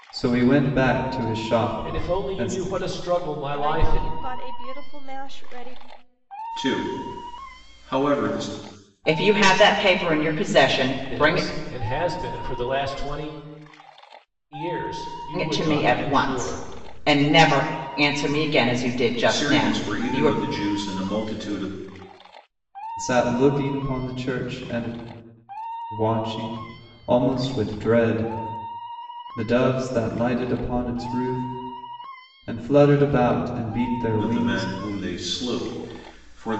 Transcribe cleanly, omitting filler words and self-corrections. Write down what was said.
So he went back to his shop. And if only you knew what a struggle my life is. You've got a beautiful mash ready. 2. However, if you have that paper in your possession, bring it. It has been for the last 20 years. Bring it to me at once. And never answer me again as you did just now. Were eating of the Jews and a multitude of... Sat looking upon the church and watching, almost with dread, the doves that lighted upon its roof, and fluttered about and beat their wings. The men whom they slew, for